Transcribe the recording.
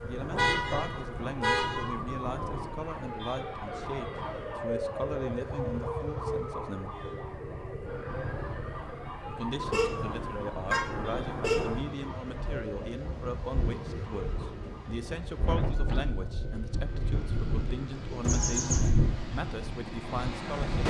The elementary particles of language will be realized as color and light and shade through a scholarly living in the full sense of them. The conditions of the literary art arising out of the medium or material in or upon which it works. The essential qualities of language and its aptitudes for contingent ornamentation, matters which define scholarship